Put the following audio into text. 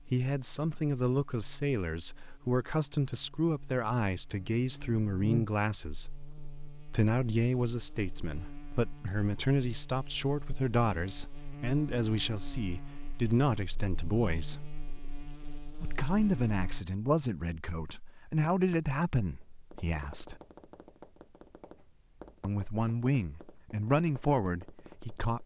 He had something of the look of sailors who are accustomed to screw up their eyes to gaze through marine glasses. Thénardier was a statesman, but her maternity stopped short with her daughters, and, as we shall see, did not extend to boys. "What kind of an accident was it, Redcoat, and how did it happen?" he asked. With one wing, and running forward, he caught